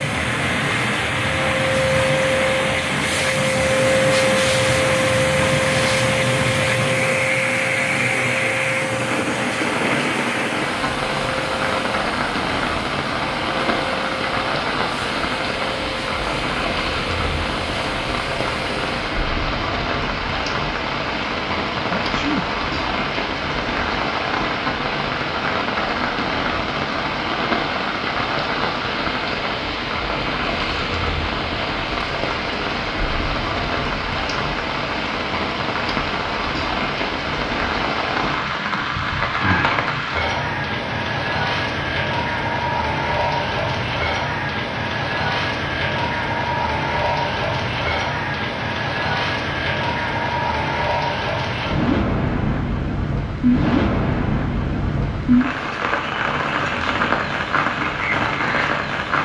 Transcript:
(no speech)